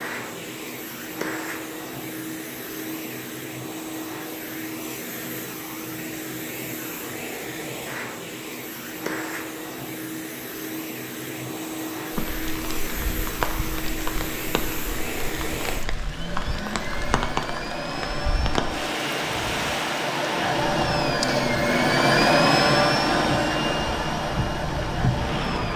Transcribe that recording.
(no speech)